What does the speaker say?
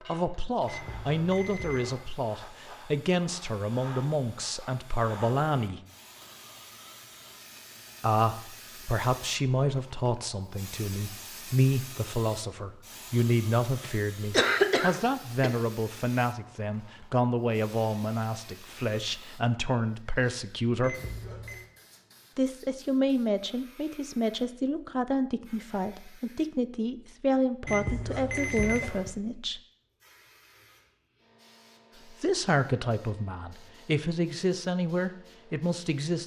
of a plot. I know that there is a plot against her among the monks and Parabolani. Ah, perhaps she might have taught something to me, the philosopher. You need not have feared me. Has that venerable fanatic then gone the way of all monastic flesh and turned persecutor? This, as you may imagine, made His Majesty look rather undignified, and dignity is very important to every royal personage. This archetype of man, if it exists anywhere, it must exist